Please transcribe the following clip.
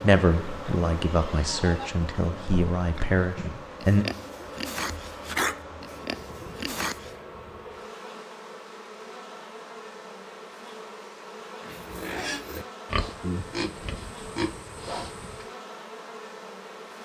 Never will I give up my search until he or I perish. And